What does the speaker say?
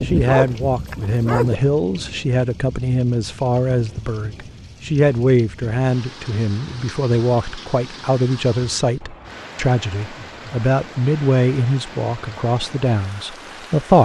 She had walked with him on the hills. She had accompanied him as far as the Berg. She had waved her hand to him before they walked quite out of each other's sight. Tragedy. About midway in his walk across the downs, a thought